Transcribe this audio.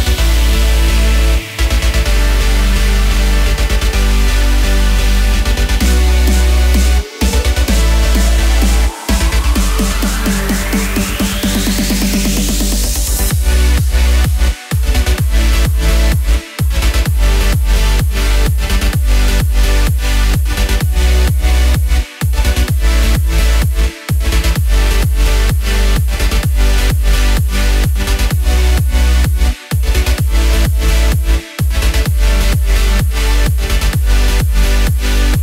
(no speech)